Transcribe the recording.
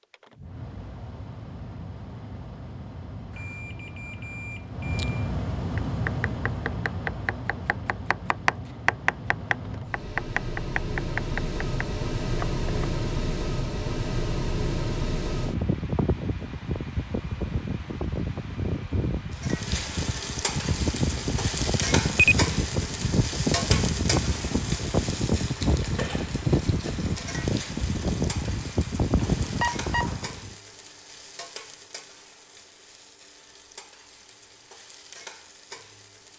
(no speech)